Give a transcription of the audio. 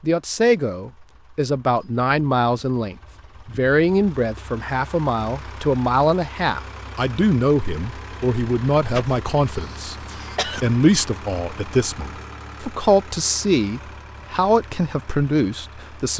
The Otsego is about 9 miles in length, varying in breadth from half a mile to 1.5 miles. I do know him, or he would not have my confidence, and least of all at this moment. Difficult to see how it can have produced the